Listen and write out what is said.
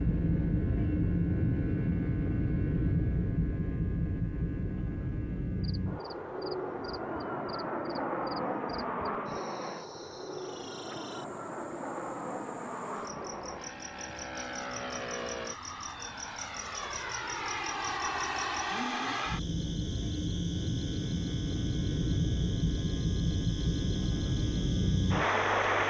(no speech)